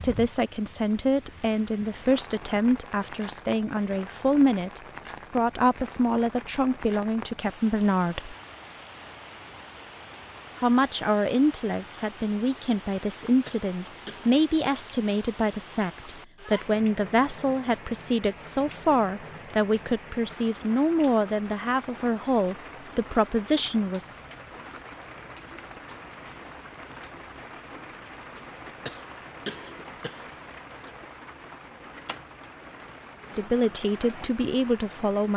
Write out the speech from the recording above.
To this I consented, and in the first attempt, after staying under a full minute, brought up a small leather trunk belonging to Captain Bernard. How much our intellects had been weakened by this incident may be estimated by the fact that when the vessel had proceeded so far that we could perceive no more than the half of her hull, the proposition was debilitated to be able to follow